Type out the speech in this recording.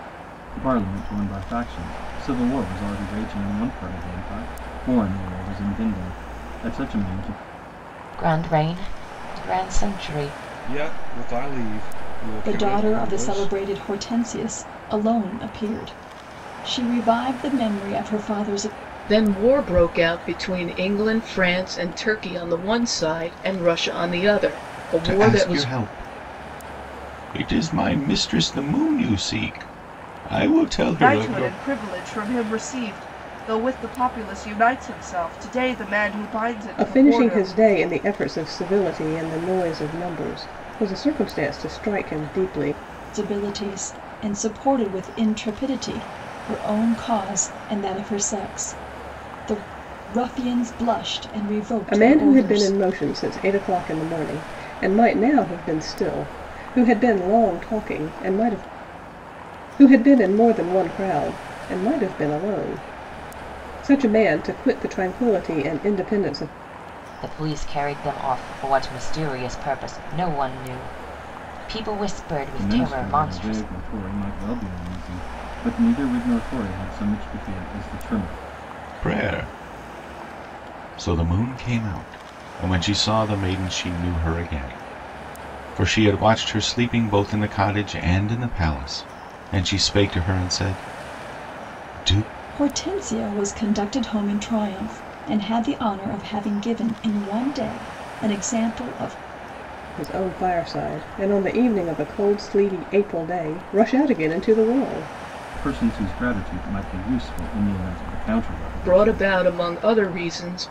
Parliament joined by factions. Civil war was already raging in one part of the empire. More in the war was impending. At such a moment grand reign, grand century. Yet, with thy leave, the daughter of the celebrated Hortensius alone appeared. She revived the memory of her father's. Then war broke out between England, France, and Turkey on the one side, and Russia on the other. A war that was. Help. It is my mistress, the moon, you seek. I will tell her. Knighthood and privilege from him received, though with the populace unites himself. Today, the man who binds it. Finishing his day in the efforts of civility and the noise of numbers was a circumstance to strike him deeply. Abilities, and supported with intrepidity her own cause and that of her sex. The ruffians blushed and revoked. A man who had been in motion since 8 o'clock in the morning, and might now have been still, who had been long talking, and might have, who had been in more than one crowd, and might have been alone. Such a man to quit the tranquility and independence of. The police carried them off for what mysterious purpose no one knew. People whispered with terror monstrous. Might well be uneasy, but neither Whig nor Tory had so much to fear as the trimmer. Prayer. So the moon came out, and when she saw the maiden she knew her again. For she had watched her sleeping both in the cottage and in the palace, and she spake to her and said, "Do." Hortensia was conducted home in triumph, and had the honor of having given in one day an example of his own fireside, and on the evening of a cold, sleety April day, rush out again into the world. Persons whose gratitude might be useful in the event of a counter-revolution. Brought about, among other reasons,